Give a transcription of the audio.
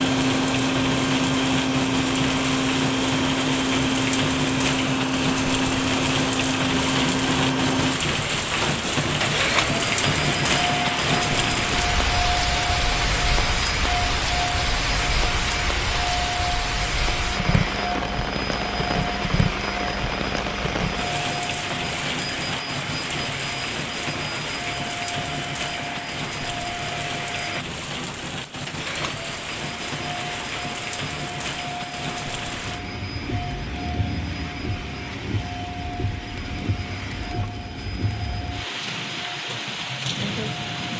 Mhm.